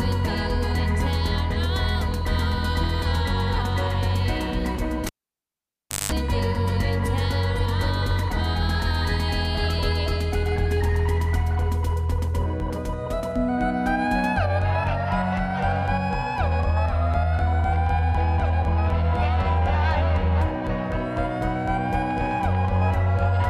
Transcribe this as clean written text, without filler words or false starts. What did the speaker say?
(no speech)